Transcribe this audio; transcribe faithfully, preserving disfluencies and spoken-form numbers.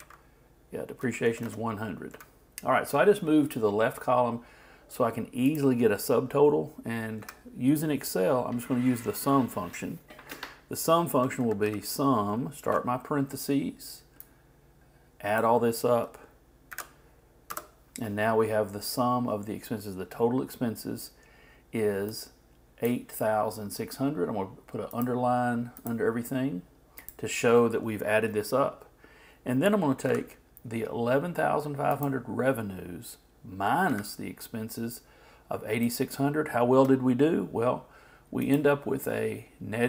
Yeah, depreciation is one hundred. All right, so I just moved to the left column so I can easily get a subtotal, and using Excel, I'm just going to use the sum function. The sum function will be sum, start my parentheses, add all this up, and now we have the sum of the expenses. The total expenses is eight thousand six hundred. I'm going to put an underline under everything to show that we've added this up. And then I'm going to take the eleven thousand five hundred revenues minus the expenses of eight thousand six hundred. How well did we do? Well, we end up with a net